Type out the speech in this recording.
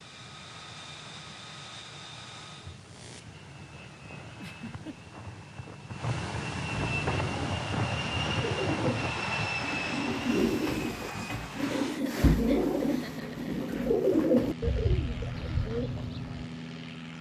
(no speech)